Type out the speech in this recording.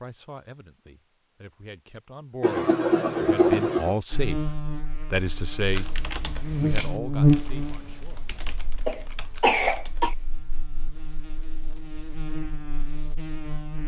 for I saw evidently that if we had kept on board, we had been all safe. That is to say, we had all gotten safe on shore.